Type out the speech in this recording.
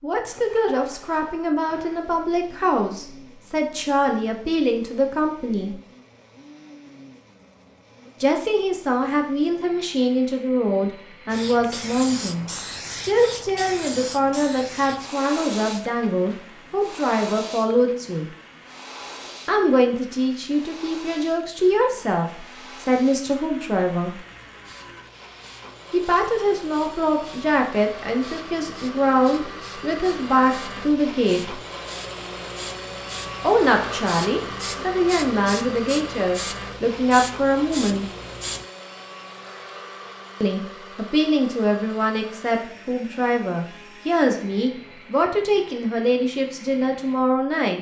"What's the good of scraping about in a public house?" said Charlie, appealing to the company. Jessie, he saw, had wheeled her machine into the road, and was mounting. Still staring at the corner that had swallowed up Dangle, Hoopdriver followed suit. "I'm going to teach you to keep your jokes to yourself," said Mr. Hoopdriver. He patted his Norfolk jacket and took his ground with his back to the gate. "Own up, Charlie," said the young man with the gaiters, looking up for a moment, appealing to everyone except Hoopdriver. "Here's me. Got to take in her ladyship's dinner tomorrow night.